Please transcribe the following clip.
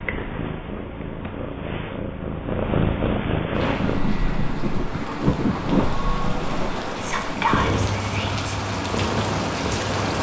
Sometimes the things